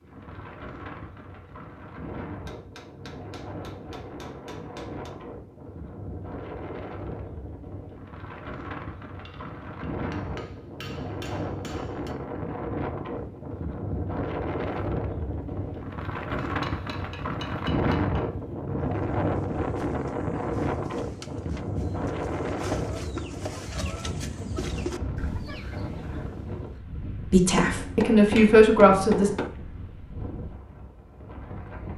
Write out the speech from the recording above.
Be tough. Taken a few photographs of this